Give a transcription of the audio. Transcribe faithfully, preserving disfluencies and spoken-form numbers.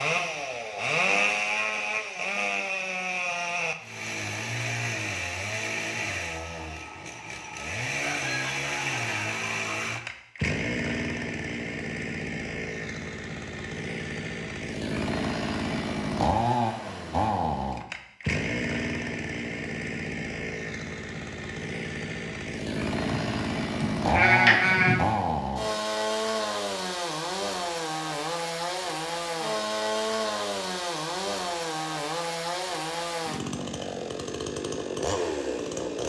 (no speech)